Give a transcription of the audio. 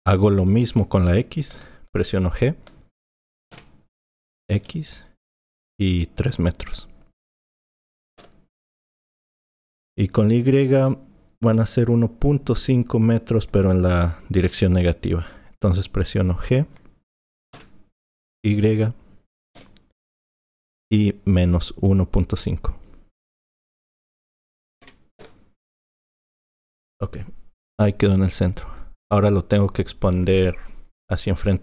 Hago lo mismo con la X. Presiono G. X. Y 3 metros. Y con la Y van a ser 1.5 metros, pero en la dirección negativa. Entonces presiono G. Y. Y menos 1.5. Ok. Ahí quedó en el centro. Ahora lo tengo que expander hacia enfrente.